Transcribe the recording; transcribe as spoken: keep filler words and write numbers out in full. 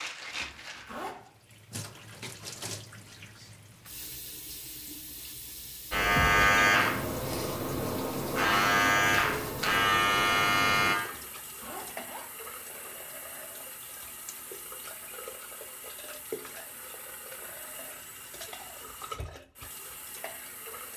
(no speech)